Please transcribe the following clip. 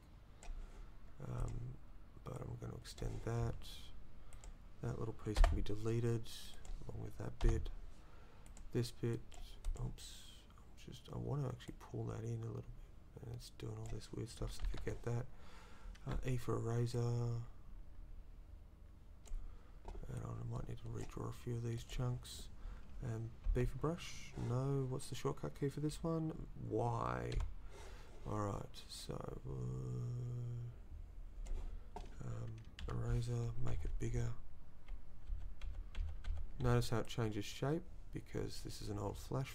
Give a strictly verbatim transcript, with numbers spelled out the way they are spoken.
Um, but I'm going to extend that. That little piece can be deleted along with that bit. This bit, oops, I'm just I want to actually pull that in a little bit. And it's doing all this weird stuff, so forget that. Uh, E for eraser. And I might need to redraw a few of these chunks. And B for brush. No, what's the shortcut key for this one? Y. Alright, so uh, um, eraser, make it bigger. Notice how it changes shape because this is an old flash